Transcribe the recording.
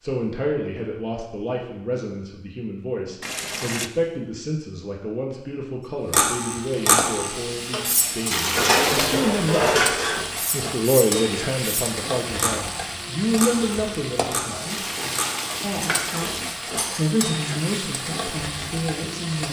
So entirely had it lost the life and resonance of the human voice, that it affected the senses like a once beautiful color faded away into a horribly faded. Mr. Lloyd laid his hand upon the father's arm. Do you remember nothing of this night? Yes, but everybody's noticed that kind of fear.